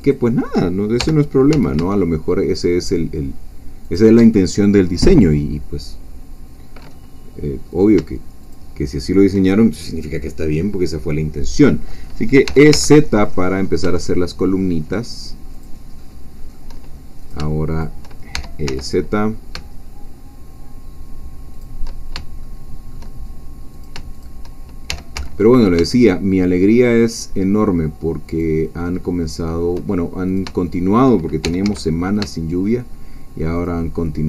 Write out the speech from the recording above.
que pues nada, no, ese no es problema, ¿no? A lo mejor esa es la intención del diseño y pues obvio que si así lo diseñaron significa que está bien porque esa fue la intención. Así que EZ para empezar a hacer las columnitas. Ahora EZ. Pero bueno, le decía, mi alegría es enorme porque han continuado, porque teníamos semanas sin lluvia y ahora han continuado.